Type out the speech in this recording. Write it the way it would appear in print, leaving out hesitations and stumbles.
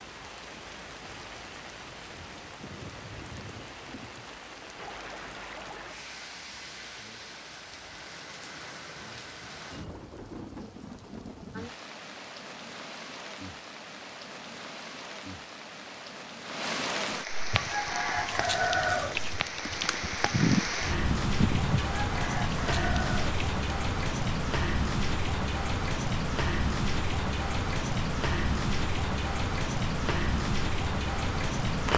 (no speech)